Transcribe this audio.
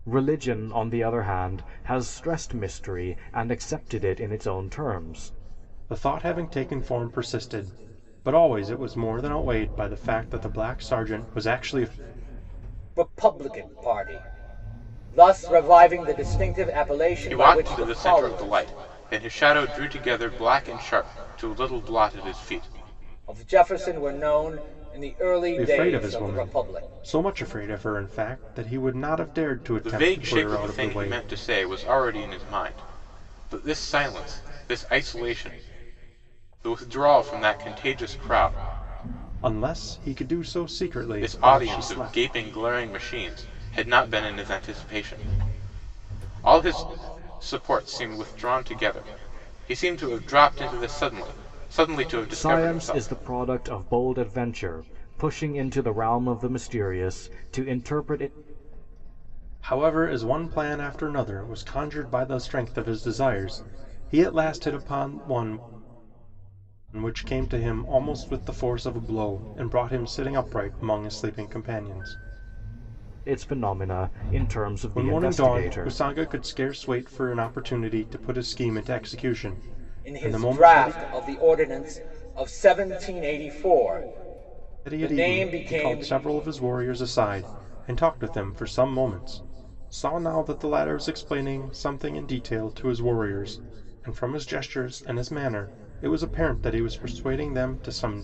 Religion, on the other hand, has stressed mystery and accepted it in its own terms. The thought having taken form persisted, but always it was more than outweighed by the fact that the black sergeant was actually a Republican Party, thus reviving the distinctive appellation he walked to the center of the light, and his shadow drew together black and sharp to a little blot at his feet. Of Jefferson were known in the early days of the Republic. So much afraid of her, in fact, that he would not have dared to attempt to put her out of the way. The vague shape of the thing he meant to say was already in his mind. But this silence, this isolation, the withdrawal from that contagious crowd, unless he could do so secretly, this audience of gaping, glaring machines, had not been in his anticipation. All his supports seemed withdrawn together. He seemed to have dropped into this suddenly to have discovered himself. Science is the product of bold adventure, pushing into the realm of the mysterious to interpret it. However, as one plan after another was conjured by the strength of his desires, he at last hit upon one which came to him almost with the force of a blow and brought him sitting upright among his sleeping companions. Its phenomena in terms of the investigator. When morning dawned, Usanga could scarce wait for an opportunity to put his scheme into execution. In his draft of the Ordinance of 1784, the name became... He called several of his warriors aside and talked with them for some moments, saw now that the latter was explaining something in detail to his warriors, and from his gestures and his manner, it was apparent that he was persuading them to some